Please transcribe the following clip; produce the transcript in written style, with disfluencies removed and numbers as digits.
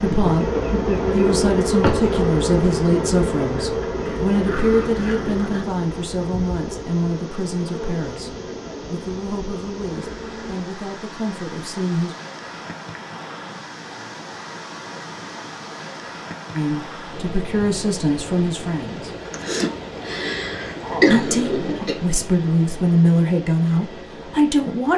Upon, he recited some particulars of his late sufferings, when it appeared that he had been confined for several months in one of the prisons of Paris, with the hope of release, and without the comfort of seeing his to procure assistance from his friends. "Auntie," whispered Ruth when the miller had gone out, "I don't want